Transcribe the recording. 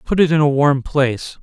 Put it in a warm place.